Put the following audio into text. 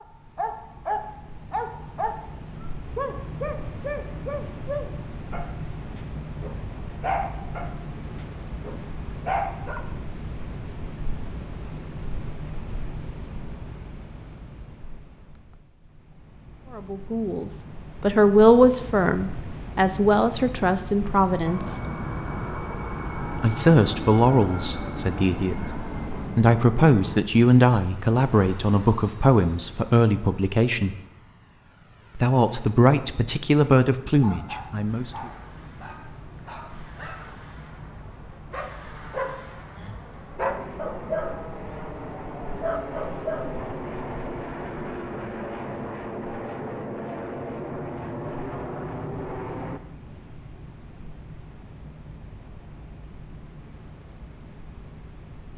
Horrible ghouls, but her will was firm, as well as her trust in Providence. "I thirst for laurels," said the Idiot, "and I propose that you and I collaborate on a book of poems for early publication. Thou art the bright particular bird of plumage I most..."